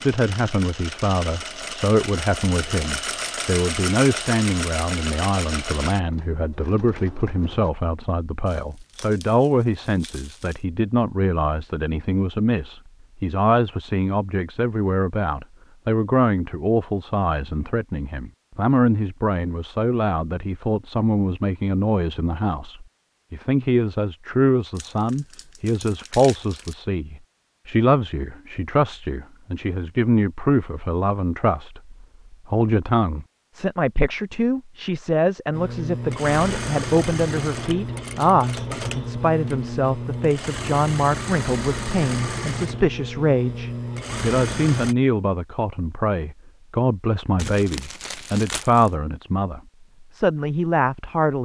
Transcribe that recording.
If it had happened with his father, so it would happen with him. There would be no standing ground in the island for the man who had deliberately put himself outside the pale. So dull were his senses that he did not realize that anything was amiss. His eyes were seeing objects everywhere about. They were growing to awful size and threatening him. Clamour in his brain was so loud that he thought someone was making a noise in the house. You think he is as true as the sun? He is as false as the sea. She loves you, she trusts you, and she has given you proof of her love and trust. Hold your tongue. Sent my picture to? She says, and looks as if the ground had opened under her feet. Ah! In spite of himself, the face of John Mark wrinkled with pain and suspicious rage. Yet I've seen her kneel by the cot and pray, God bless my baby, and its father and its mother. Suddenly he laughed heartily.